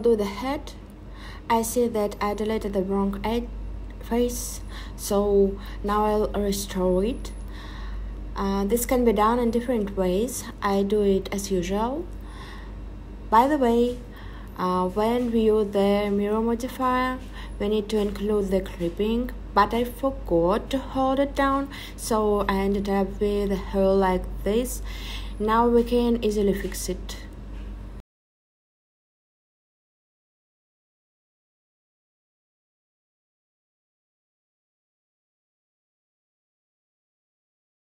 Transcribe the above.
To the head, I see that I deleted the wrong face, so now I'll restore it. This can be done in different ways. I do it as usual. By the way, when we use the mirror modifier, we need to include the clipping, but I forgot to hold it down, so I ended up with a hole like this. Now we can easily fix it.